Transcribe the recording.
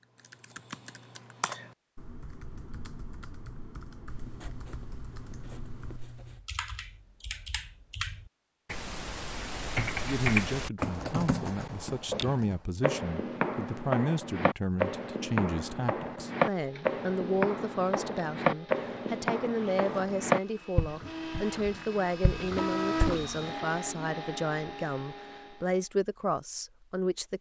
Getting ejected from the council met with such stormy opposition that the Prime Minister determined to change his tactics. Man, and the wall of the forest about him, had taken the mare by her sandy forelock and turned the waggon in among the trees on the far side of a giant gum, blazed with a cross, on which the